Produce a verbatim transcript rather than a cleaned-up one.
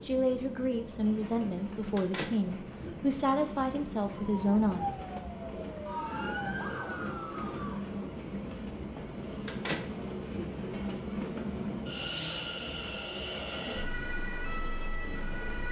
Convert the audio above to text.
She laid her griefs and resentments before the king, who satisfied himself with his own honor.